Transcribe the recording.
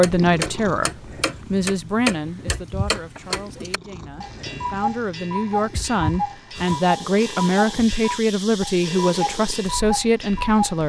The Night of Terror. Mrs. Brannan is the daughter of Charles A. Dana, founder of the New York Sun, and that great American patriot of liberty who was a trusted associate and counselor